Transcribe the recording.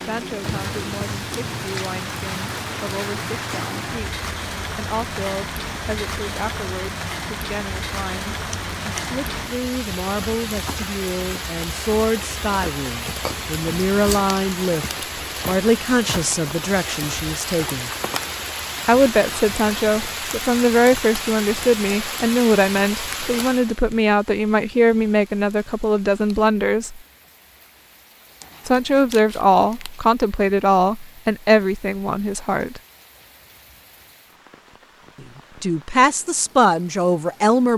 Sancho counted more than 60 wineskins of over 6 gallons each, and also, as it proved afterwards, his generous wine. He slipped through the marble vestibule and soared skyward in the mirror-lined lift, hardly conscious of the direction she was taking. "I would bet," said Sancho, "that from the very first you understood me, and knew what I meant, that you wanted to put me out that you might hear me make another couple of dozen blunders." Sancho observed all, contemplated all, and everything won his heart. To pass the sponge over Elmer